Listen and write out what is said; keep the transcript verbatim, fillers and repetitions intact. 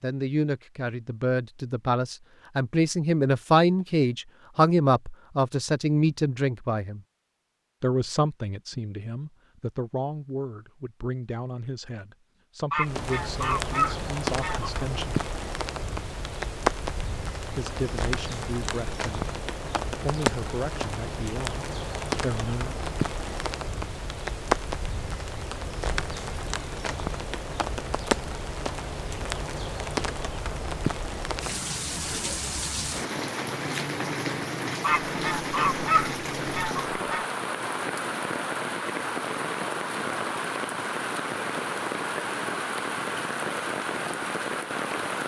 Then the eunuch carried the bird to the palace, and placing him in a fine cage, hung him up after setting meat and drink by him. There was something, it seemed to him, that the wrong word would bring down on his head, something that would so at least ease off his tension. His divination grew breathtaking. Only her correction might be wrong. There knew.